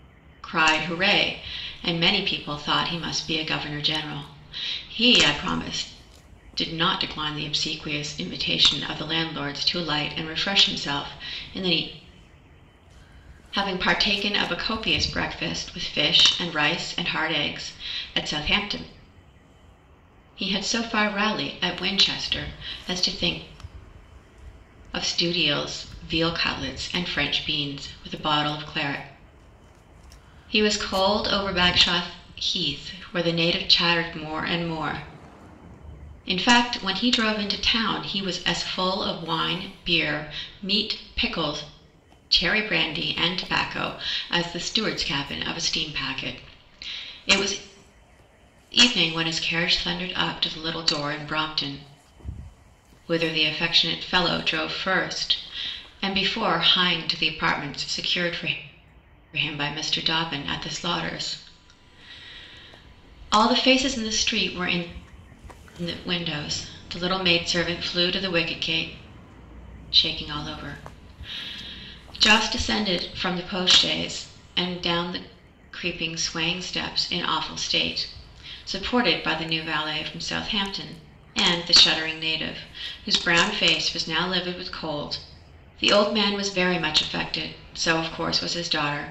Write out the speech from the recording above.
cry hooray, and many people thought he must be a governor-general. He, I promised, did not decline the obsequious invitation of the landlords to alight and refresh himself in the neat. Having partaken of a copious breakfast with fish and rice and hard eggs at Southampton, he had so far rallied at Winchester as to think of stewed eels, veal cutlets, and French beans, with a bottle of claret. He was called over Bagshot Heath, where the native chattered more and more. In fact, when he drove into town, he was as full of wine, beer, meat, pickles, cherry brandy, and tobacco as the steward's cabin of a steam packet. It was evening when his carriage thundered up to the little door in Brompton, whither the affectionate fellow drove first, and before hieing to the apartments secured for him by Mr. Dobbin at the Slaughters. All the faces in the street were in the windows. The little maidservant flew to the wicket gate, shaking all over. Joss descended from the post-chaise and down the creeping, swaying steps in awful state, supported by the new valet from Southampton and the shuddering native, whose brown face was now livid with cold. The old man was very much affected, so of course was his daughter,